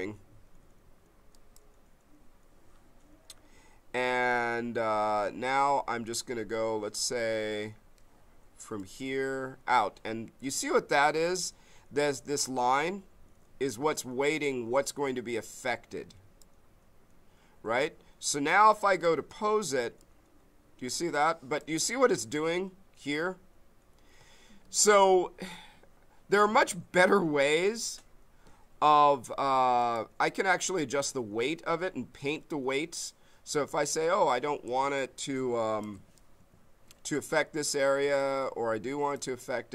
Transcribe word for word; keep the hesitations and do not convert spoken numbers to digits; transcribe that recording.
And uh, now I'm just going to go, let's say, from here out. And you see what that is? There's this line is what's waiting, what's going to be affected. Right? So now if I go to pose it, do you see that? But you see what it's doing here? So there are much better ways of, uh, I can actually adjust the weight of it and paint the weights. So if I say, oh, I don't want it to, um, to affect this area, or I do want it to affect